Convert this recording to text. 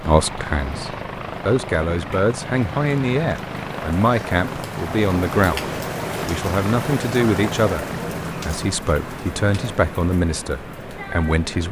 asked Hans. Those gallows birds hang high in the air, and my camp will be on the ground. We shall have nothing to do with each other. As he spoke, he turned his back on the minister and went his way.